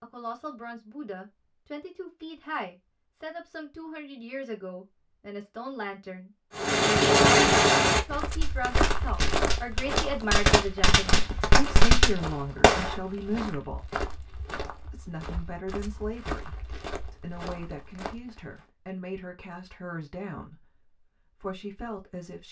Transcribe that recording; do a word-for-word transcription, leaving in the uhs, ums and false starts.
a colossal bronze Buddha, twenty-two feet high, set up some two hundred years ago, and a stone lantern, twelve feet round at top, are greatly admired by the Japanese. I stay here longer and shall be miserable. It's nothing better than slavery, in a way that confused her and made her cast hers down, for she felt as if